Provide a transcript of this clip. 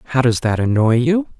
How does that annoy you?